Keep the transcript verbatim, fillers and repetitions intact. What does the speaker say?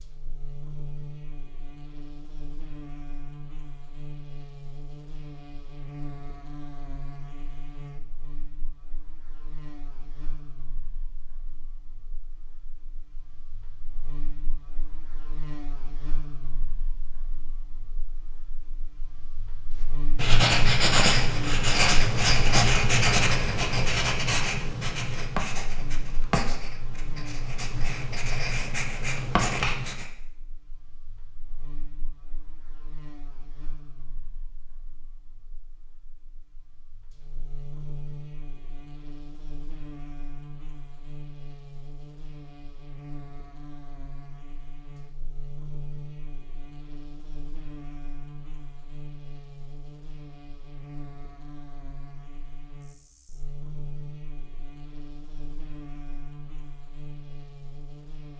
(no speech)